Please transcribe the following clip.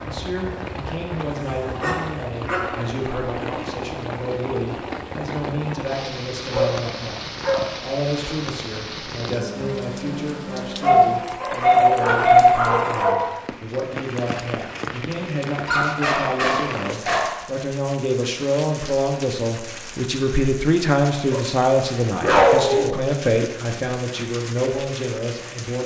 This year, the king was neither king nor knave, as you have heard my conversation with my lord Louis, has no means of acting amidst a man like mine. All that is true, monsieur. My destiny, my future, my obscurity, and my glory depend upon the king, and what he would have me act. The king had not time to reply yes or no. D'Artagnan gave a shrill and prolonged whistle, which he repeated 3 times through the silence of the night. Just as the plan of fate, I found that you were noble and generous, and bore